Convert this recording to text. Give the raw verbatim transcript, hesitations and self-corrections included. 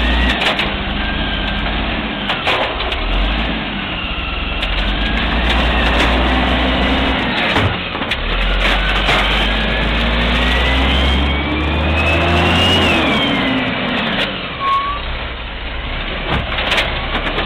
(no speech)